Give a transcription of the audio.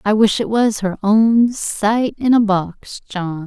I wish it was her own sight in a box, John.